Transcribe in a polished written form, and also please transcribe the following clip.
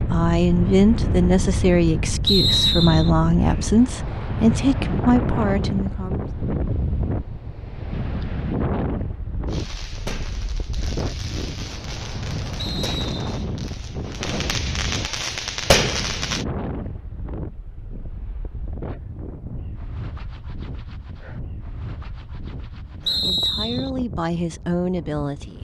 I invent the necessary excuse for my long absence and take my part in the conversation. Entirely by his own ability.